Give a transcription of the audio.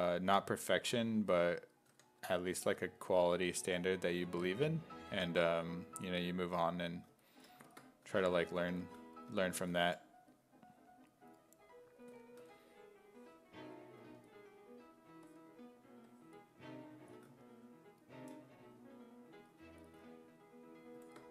not perfection, but at least like a quality standard that you believe in, and you know, you move on and try to like learn from that.